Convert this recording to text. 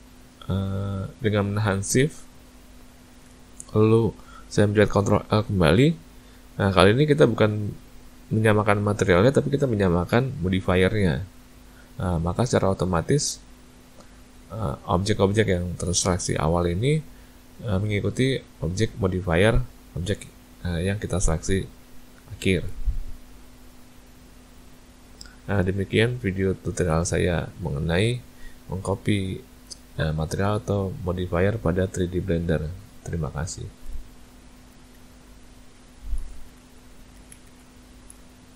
dengan menahan shift, lalu saya mencet Ctrl L kembali. Nah, kali ini kita bukan menyamakan materialnya, tapi kita menyamakan modifiernya. Nah, maka secara otomatis objek-objek yang terseleksi awal ini mengikuti objek modifier objek yang kita seleksi akhir. Nah, demikian video tutorial saya mengenai mengcopy material atau modifier pada 3D Blender. Terima kasih.